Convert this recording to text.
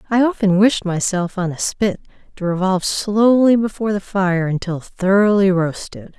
I often wished myself on a spit to revolve slowly before the fire until thoroughly roasted.